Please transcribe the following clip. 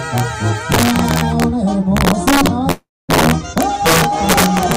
(no speech)